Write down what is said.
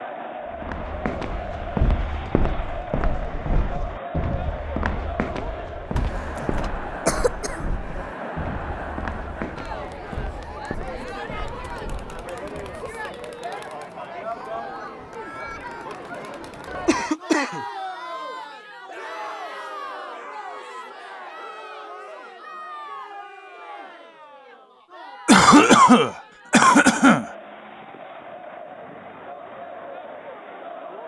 (no speech)